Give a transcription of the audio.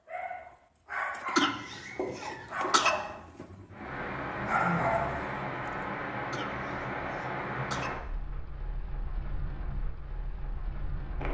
(no speech)